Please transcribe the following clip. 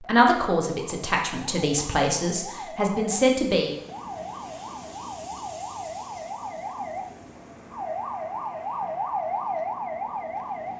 Another cause of its attachment to these places has been said to be